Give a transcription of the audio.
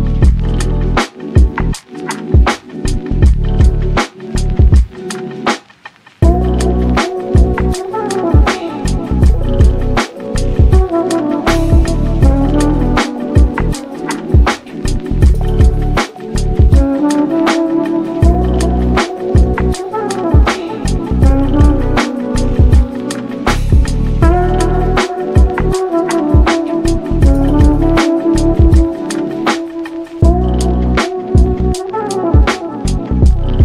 (no speech)